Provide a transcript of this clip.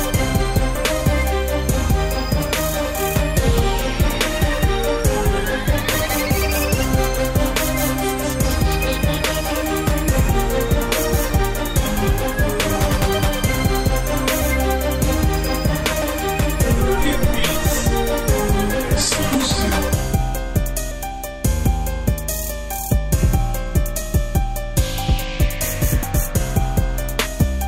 (no speech)